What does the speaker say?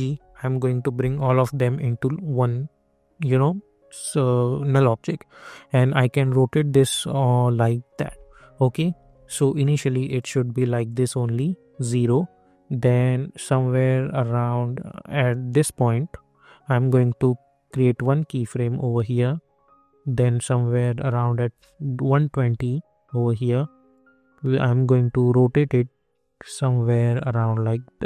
I'm going to bring all of them into one, null object, and I can rotate this like that. Okay, so initially it should be like this only, 0. Then somewhere around at this point, I'm going to create one keyframe over here. Then somewhere around at 120 over here, I'm going to rotate it somewhere around like this.